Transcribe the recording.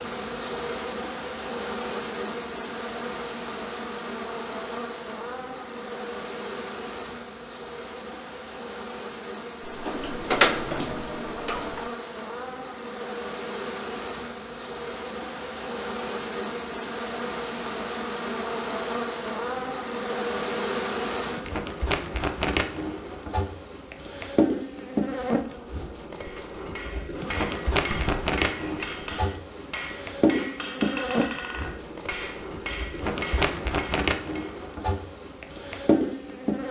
(no speech)